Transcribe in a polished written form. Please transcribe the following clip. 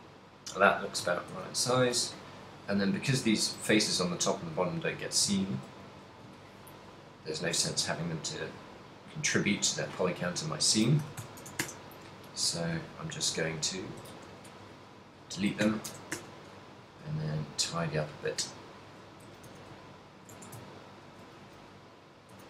That looks about the right size. And then because these faces on the top and the bottom don't get seen, there's no sense having them to contribute to that poly count in my scene. So I'm just going to delete them and then tidy up a bit.